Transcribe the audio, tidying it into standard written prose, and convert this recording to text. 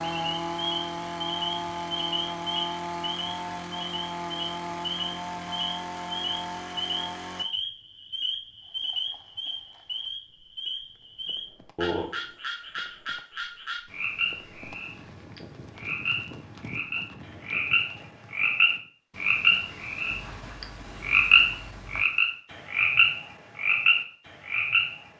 (no speech)